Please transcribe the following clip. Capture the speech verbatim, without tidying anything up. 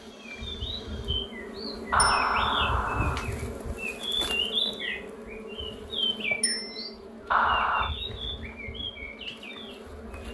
(no speech)